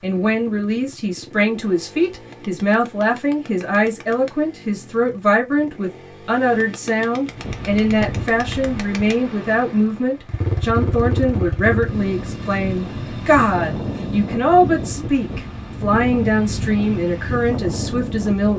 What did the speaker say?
and when released he sprang to his feet, his mouth laughing, his eyes eloquent, his throat vibrant with unuttered sound, and in that fashion remained without movement, John Thornton would reverently exclaim, "God! You can all but speak!" flying downstream in a current as swift as a mill